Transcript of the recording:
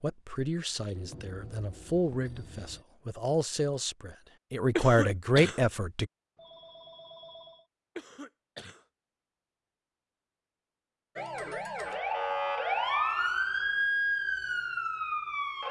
What prettier sight is there than a full-rigged vessel with all sails spread? It required a great effort to...